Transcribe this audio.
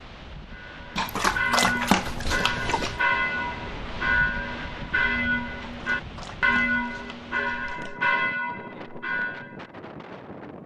(no speech)